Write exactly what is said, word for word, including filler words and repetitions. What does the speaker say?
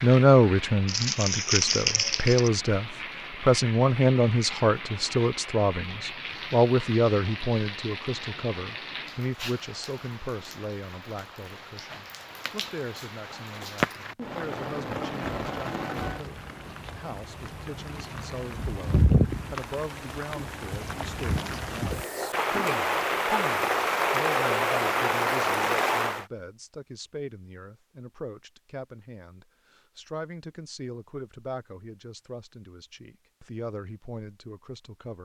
No, no, returned Monte Cristo, pale as death, pressing one hand on his heart to still its throbbings, while with the other he pointed to a crystal cover, beneath which a silken purse lay on a black velvet cushion. Look there, said Maximilian rapidly. There is a husband changing his jacket and coat. The house, with kitchens and cellars below, had above the ground floor two stories and attics. Pulling, pulling. The old man, without getting busy at one of the beds, stuck his spade in the earth, and approached, cap in hand, striving to conceal a quid of tobacco he had just thrust into his cheek. With the other he pointed to a crystal cover